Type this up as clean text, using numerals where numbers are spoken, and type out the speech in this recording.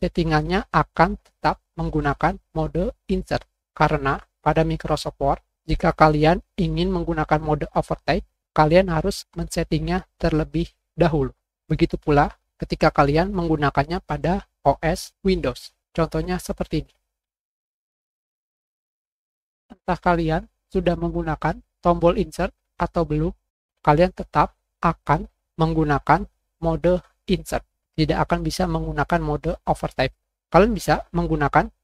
settingannya akan tetap menggunakan mode insert. Karena pada Microsoft Word, jika kalian ingin menggunakan mode overtake, kalian harus men-settingnya terlebih dahulu. Begitu pula ketika kalian menggunakannya pada OS Windows. Contohnya seperti ini. Entah kalian sudah menggunakan tombol insert atau belum, kalian tetap akan menggunakan mode insert. Tidak akan bisa menggunakan mode overtype. Kalian bisa menggunakan